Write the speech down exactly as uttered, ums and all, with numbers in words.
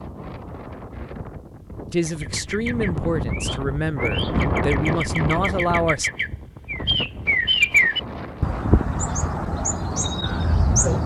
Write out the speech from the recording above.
It is of extreme importance to remember that we must not allow ourselves